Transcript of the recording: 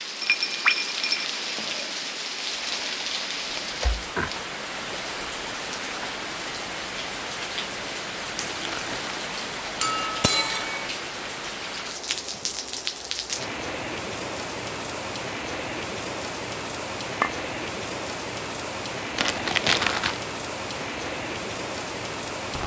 (no speech)